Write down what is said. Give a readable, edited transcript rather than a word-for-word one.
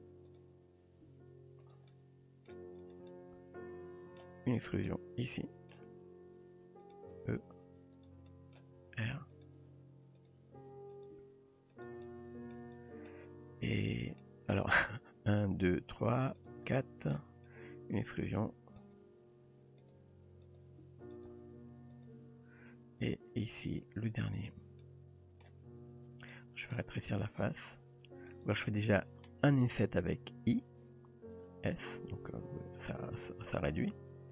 Une extrusion ici. E. R. Et alors 1, 2, 3, 4. Une extrusion. Et ici le dernier. Je vais rétrécir la face. Alors, je fais déjà un inset avec I, S, donc ça réduit.